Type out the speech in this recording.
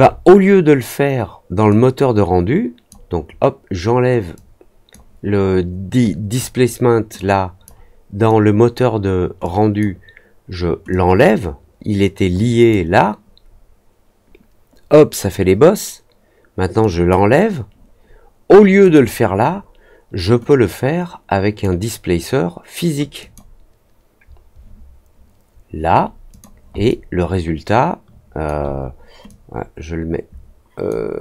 Bah, au lieu de le faire dans le moteur de rendu, donc hop, j'enlève le displacement là dans le moteur de rendu, je l'enlève, il était lié là, hop, ça fait les bosses, maintenant je l'enlève, au lieu de le faire là, je peux le faire avec un displacer physique. Là, et le résultat, je le mets